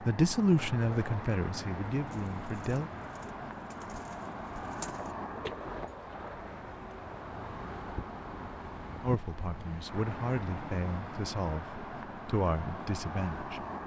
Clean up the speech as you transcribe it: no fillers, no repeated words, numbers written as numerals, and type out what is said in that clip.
The dissolution of the Confederacy would give room for powerful partners would hardly fail to solve to our disadvantage.